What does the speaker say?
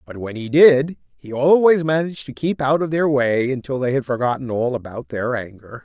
But when he did, he always managed to keep out of their way until they had forgotten all about their anger.